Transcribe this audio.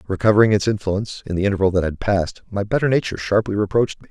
Recovering its influence in the interval that had passed, my better nature sharply reproached me.